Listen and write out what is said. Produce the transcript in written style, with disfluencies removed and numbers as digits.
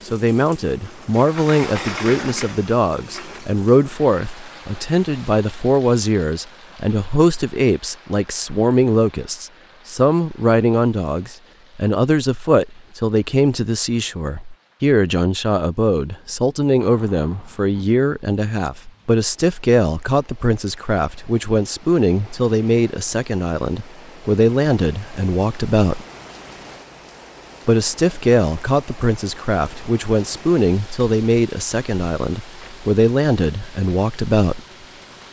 So they mounted, marveling at the greatness of the dogs, and rode forth, attended by the 4 Wazirs, and a host of apes like swarming locusts, some riding on dogs, and others afoot, till they came to the seashore. Here Janshah abode, sultaning over them for 1.5 years. But a stiff gale caught the prince's craft, which went spooning till they made a second island, where they landed and walked about. But a stiff gale caught the prince's craft, which went spooning till they made a second island, where they landed and walked about.